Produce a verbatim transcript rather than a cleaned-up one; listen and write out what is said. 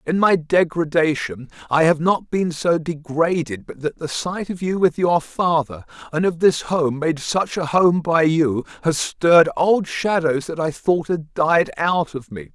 In my degradation I have not been so degraded but that the sight of you with your father, and of this home made such a home by you, has stirred old shadows that I thought had died out of me.